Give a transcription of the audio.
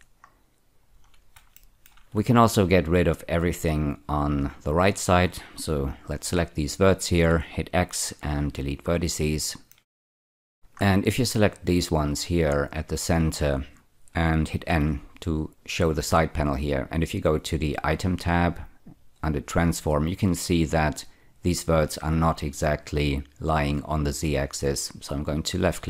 We can also get rid of everything on the right side. So let's select these verts here, hit X and delete vertices. And if you select these ones here at the center and hit N to show the side panel here, and if you go to the item tab under transform, you can see that these verts are not exactly lying on the Z-axis. So I'm going to left